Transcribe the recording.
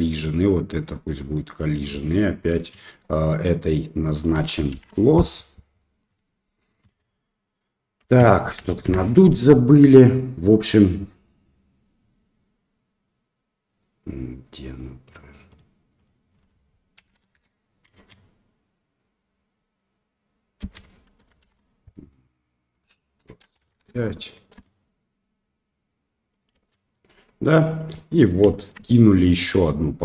collision. И вот это пусть будет collision. И опять этой назначим close. Так, только надуть забыли. В общем, где она? Да, и вот кинули еще одну